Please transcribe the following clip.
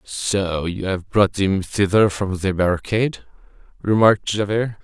So you have brought him thither from the barricade? Remarked Javert.